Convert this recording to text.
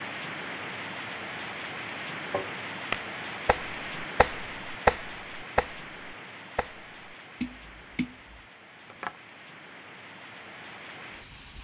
(no speech)